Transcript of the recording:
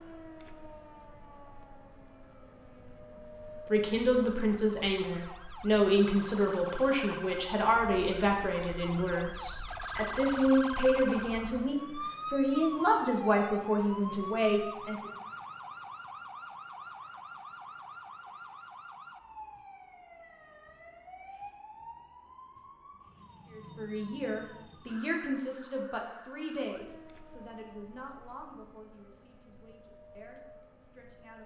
rekindled the prince's anger, no inconsiderable portion of which had already evaporated in words. At this news, Peter began to weep, for he had loved his wife before he went away, and for a year. The year consisted of but 3 days, so that it was not long before he received his wages there, stretching out